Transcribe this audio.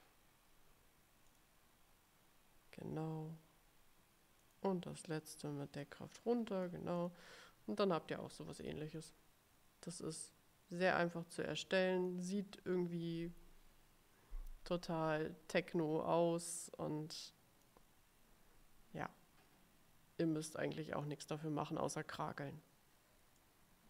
Genau. Und das letzte mit Deckkraft runter, genau. Und dann habt ihr auch sowas Ähnliches. Das ist sehr einfach zu erstellen, sieht irgendwie total techno aus und ja, ihr müsst eigentlich auch nichts dafür machen, außer krakeln.